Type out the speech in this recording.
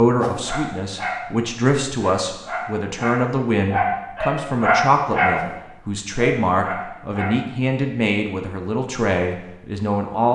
odor of sweetness, which drifts to us with a turn of the wind, comes from a chocolate mill whose trademark of a neat-handed maid with her little tray is known all